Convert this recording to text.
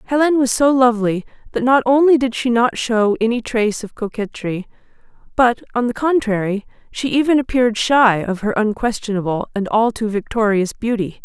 Hélène was so lovely that not only did she not show any trace of coquetry, but, on the contrary, she even appeared shy of her unquestionable and all too victorious beauty.